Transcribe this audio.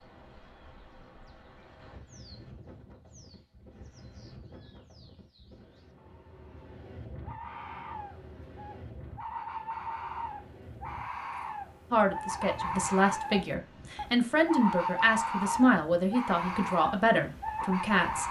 Hard at the sketch of this last figure, and Frendenberger asked with a smile whether he thought he could draw a better. From cats,